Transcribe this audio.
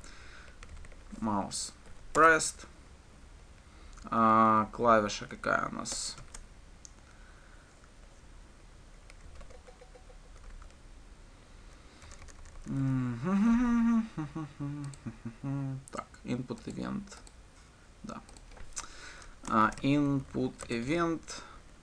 Mouse pressed. Клавиша какая у нас? Так, input event. Да. Input event.